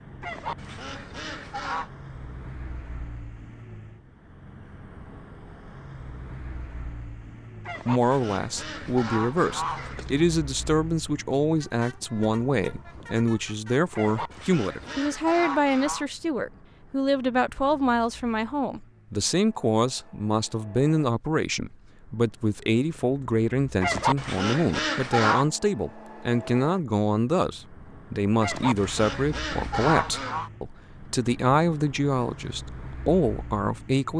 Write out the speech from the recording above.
more or less, will be reversed. It is a disturbance which always acts one way, and which is therefore cumulative. He was hired by a Mr. Stewart, who lived about 12 miles from my home. The same cause must have been in operation, but with 80-fold greater intensity on the moon. But they are unstable, and cannot go on thus. They must either separate or collapse. To the eye of the geologist, all are of equal